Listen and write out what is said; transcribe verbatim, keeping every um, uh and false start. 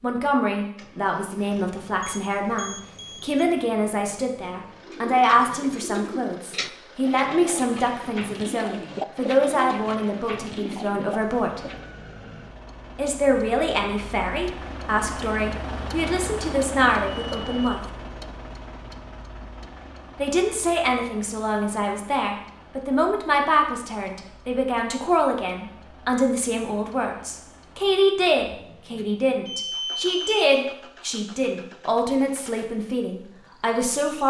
Montgomery, that was the name of the flaxen-haired man, came in again as I stood there, and I asked him for some clothes. He lent me some duck things of his own, for those I had worn in the boat had been thrown overboard. "Is there really any ferry?" asked Dory, who had listened to this narrative with open mouth. They didn't say anything so long as I was there, but the moment my back was turned, they began to quarrel again, and in the same old words. Katie did, Katie didn't. She did, she didn't. Alternate sleep and feeding. I was so far